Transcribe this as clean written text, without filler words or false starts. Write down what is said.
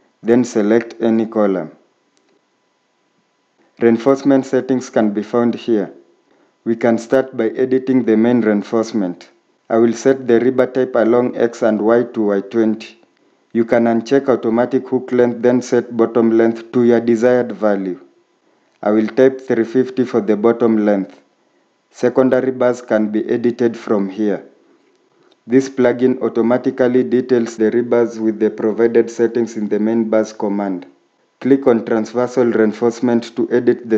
Then select any column. Reinforcement settings can be found here. We can start by editing the main reinforcement. I will set the rebar type along X and Y to Y20. You can uncheck automatic hook length, then set bottom length to your desired value. I will type 350 for the bottom length. Secondary bars can be edited from here. This plugin automatically details the rebars with the provided settings in the main bars command. Click on transversal reinforcement to edit the